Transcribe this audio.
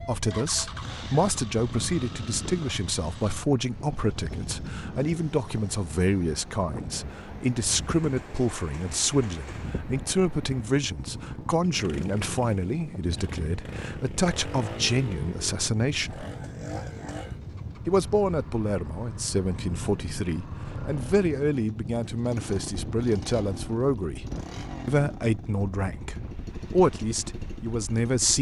After this, Master Joe proceeded to distinguish himself by forging opera tickets and even documents of various kinds, indiscriminate pilfering and swindling, interpreting visions, conjuring, and finally, it is declared, a touch of genuine assassination. He was born at Palermo in 1743 and very early began to manifest his brilliant talents for roguery. Never ate nor drank, or at least he was never seen